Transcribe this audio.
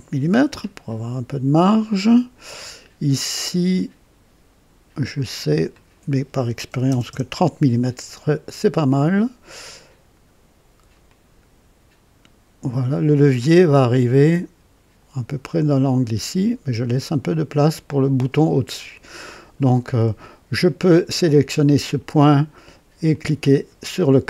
mm pour avoir un peu de marge. Ici, je sais, mais par expérience, que 30 mm, c'est pas mal. Voilà, le levier va arriver à peu près dans l'angle ici, mais je laisse un peu de place pour le bouton au-dessus. Donc, je peux sélectionner ce point et cliquer sur le